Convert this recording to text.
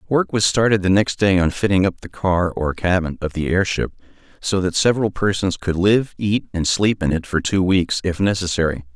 Work was started the next day on fitting up the car or cabin of the airship so that several persons could live, eat, and sleep in it for 2 weeks if necessary.